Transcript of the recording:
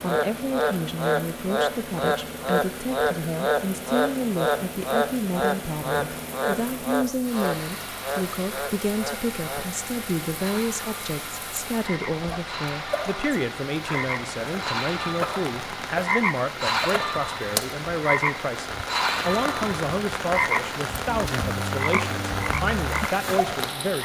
On every occasion when we approached the cottage, I detected her instilling a look at the ugly modern problem. Without losing a moment, Lecoq began to pick up and study the various objects scattered over the floor. The period from 1897 to 1903 has been marked by great prosperity and by rising prices. Along comes the hungry starfish with thousands of its relations, finding the fat oysters very